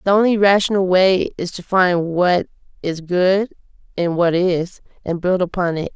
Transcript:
The only rational way is to find what is good and what is, and build upon it.